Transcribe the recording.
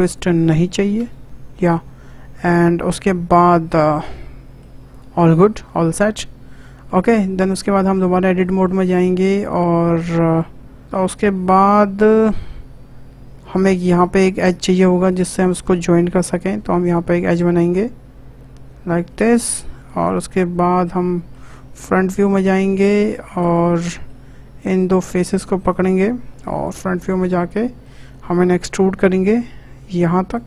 Piston नहीं चाहिए या एंड उसके बाद all good, all set. Okay, then उसके बाद हम दोबारा एडिट मोड में जाएंगे और उसके बाद हमें यहाँ पे एक एज चाहिए होगा जिससे हम उसको ज्वाइन कर सकें। तो हम यहाँ पे एक एज बनाएंगे लाइक दिस और उसके बाद हम फ्रंट व्यू में जाएंगे और इन दो फेसेस को पकड़ेंगे और फ्रंट व्यू में जाके हम इन्हें एक्सट्रूड करेंगे यहाँ तक।